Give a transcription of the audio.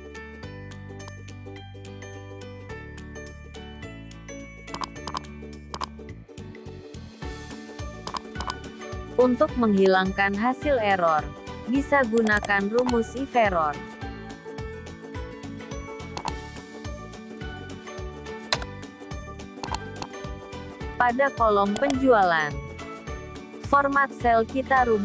Untuk menghilangkan hasil error, bisa gunakan rumus if error. Pada kolom penjualan, format sel kita rubah